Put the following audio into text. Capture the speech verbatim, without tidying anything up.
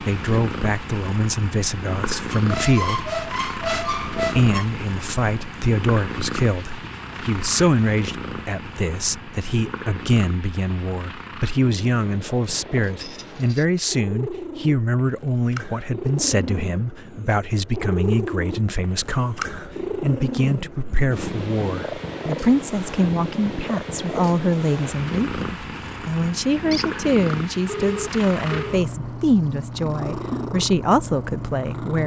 They drove back the Romans and Visigoths from the field, and in the fight Theodoric was killed. He was so enraged at this that he again began war. But he was young and full of spirit, and very soon he remembered only what had been said to him about his becoming a great and famous conqueror, and began to prepare for war. The princess came walking past with all her ladies in waiting, and when she heard the tune she stood still and her face beamed with joy, for she also could play "Where